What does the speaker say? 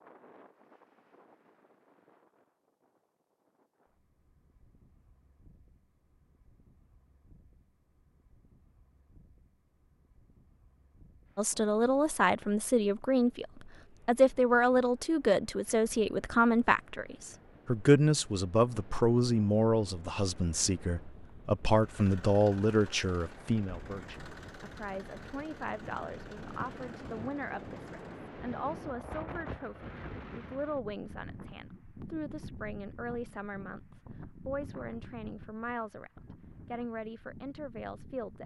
Stood a little aside from the city of Greenfield, as if they were a little too good to associate with common factories. Her goodness was above the prosy morals of the husband-seeker, apart from the dull literature of female virtue. A prize of $25 was offered to the winner of this race, and also a silver trophy with little wings on its handle. Through the spring and early summer months, boys were in training for miles around, getting ready for Intervale's field day.